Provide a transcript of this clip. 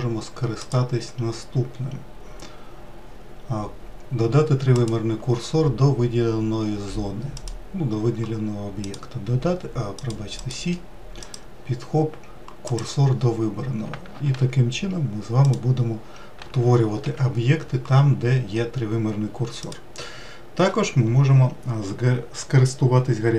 Можемо скористатись наступним. Додати тривимірний курсор до виділеної зони, до виділеного об'єкту. Сіть, підхоп, курсор до вибраного. І таким чином ми з вами будемо створювати об'єкти там, де є тривимірний курсор. Також ми можемо скористуватись